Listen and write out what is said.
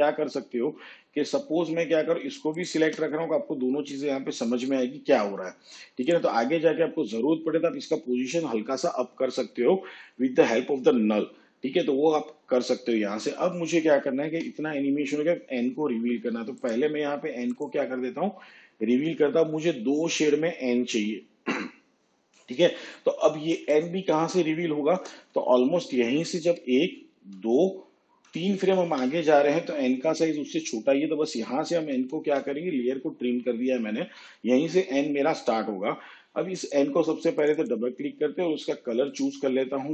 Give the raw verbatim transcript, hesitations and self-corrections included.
क्या कर सकते हो कि सपोज मैं क्या करूं, इसको भी सिलेक्ट रख रहा हूं, आपको दोनों चीजें यहाँ पे समझ में आएगी क्या हो रहा है, ठीक है ना। तो आगे जाके आपको जरूरत पड़े तो आप इसका पोजीशन हल्का सा अप कर सकते हो with the help of the null, ठीक है। तो वो आप कर सकते हो यहाँ से। अब मुझे क्या करना है कि इतना एनिमेशन हो गया, एन को रिवील करना है। तो पहले मैं यहाँ पे एन को क्या कर देता हूँ, रिवील करता हूँ। मुझे दो शेड में एन चाहिए, ठीक है। तो अब ये एन भी कहां से रिवील होगा, तो ऑलमोस्ट यहीं से जब एक दो तीन फ्रेम हम आगे जा रहे हैं तो एन का साइज उससे छोटा ही है। तो बस यहां से हम एन को क्या करेंगे, लेयर को ट्रिम कर दिया है मैंने, यहीं से एन मेरा स्टार्ट होगा। अब इस एन को सबसे पहले तो डबल क्लिक करते हैं और उसका कलर चूज कर लेता हूं